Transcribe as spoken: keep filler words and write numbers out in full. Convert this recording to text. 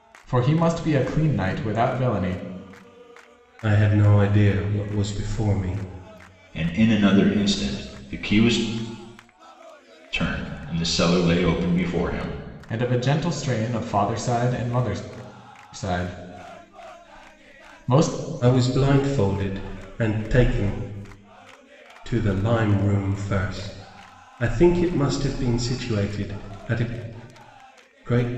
For he must be a clean knight without villainy. I had no idea what was before me. And in another instant, the key was turned, and the cellar lay open before him. And of a gentle strain of father's side and mother's side. Most I was blindfolded and taken to the lime room first. I think it must have been situated at a great